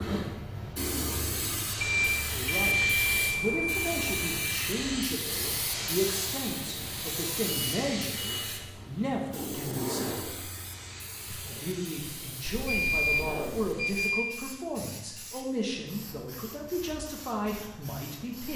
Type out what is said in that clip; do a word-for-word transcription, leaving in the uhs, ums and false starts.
Right. But if the measure is changeable, the extent of the thing measured never can be said. A beauty enjoined by the law or of difficult performance, omission, though it could not be justified, might be paid.